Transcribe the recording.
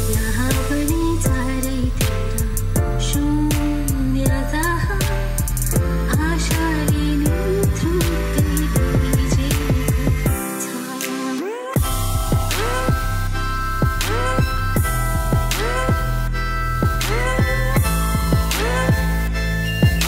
यहाँ पनि चारैतिर शून्यता आशाले निथुक्कै